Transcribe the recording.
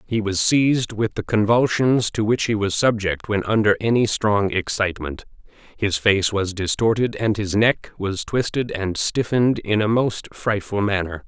He was seized with the convulsions to which he was subject when under any strong excitement. His face was distorted, and his neck was twisted and stiffened in a most frightful manner.